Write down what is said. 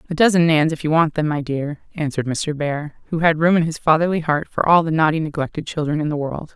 "A dozen Nans if you want them, my dear," answered Mr. Bear, who had room in his fatherly heart for all the naughty, neglected children in the world.